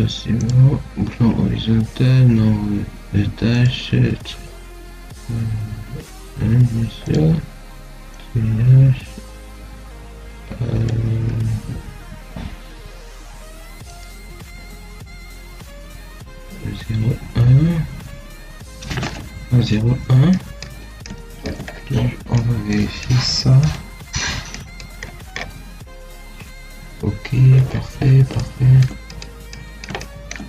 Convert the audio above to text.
Facilement, plan horizontal, nombre de tâches, mission, triage, « 0,1. Donc on va vérifier ça. Ok, parfait.